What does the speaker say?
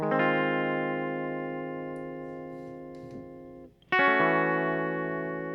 (no speech)